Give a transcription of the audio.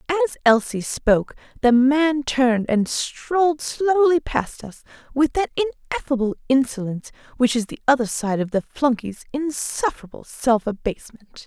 As Elsie spoke, the man turned and strolled slowly past us with that ineffable insolence which is the other side of the flunkey's insufferable self-abasement.